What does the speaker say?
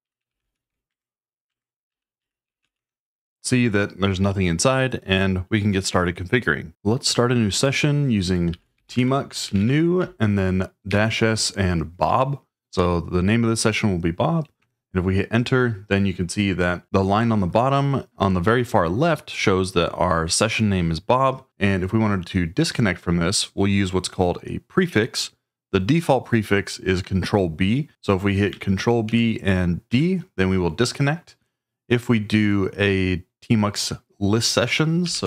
See that there's nothing inside, and we can get started configuring. Let's start a new session using tmux new and then -s and Bob. So the name of the session will be Bob. And if we hit enter, then you can see that the line on the bottom on the very far left shows that our session name is Bob. And if we wanted to disconnect from this, we'll use what's called a prefix. The default prefix is Control-B. So if we hit Control-B and D, then we will disconnect. If we do a tmux list sessions, so